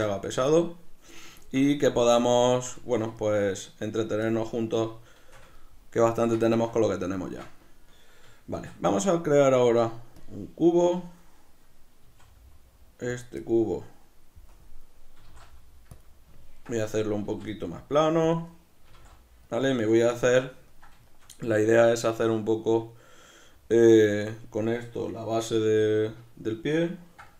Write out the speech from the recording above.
haga pesado y que podamos, bueno, pues entretenernos juntos, que bastante tenemos con lo que tenemos ya. Vale, vamos a crear ahora un cubo. Este cubo voy a hacerlo un poquito más plano, ¿vale? Me voy a hacer, la idea es hacer un poco con esto la base del pie,